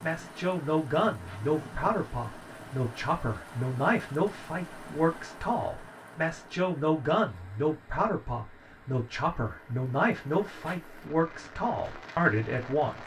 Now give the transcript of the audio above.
Masked Joe, no gun, no powder puff, no chopper, no knife, no fight works tall. Masked Joe, no gun, no powder puff, no chopper, no knife, no fight works tall. Started at 1.